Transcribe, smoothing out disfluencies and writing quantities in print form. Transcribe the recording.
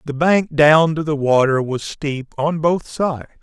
The bank down to the water was steep on both sides.